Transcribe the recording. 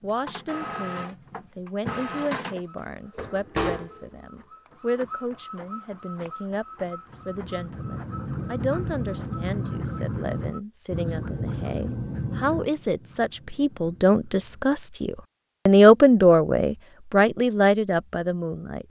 Washed and clean, they went into a hay barn swept ready for them, where the coachman had been making up beds for the gentlemen. "I don't understand you," said Levin, sitting up in the hay. "How is it such people don't disgust you?" In the open doorway, brightly lighted up by the moonlight,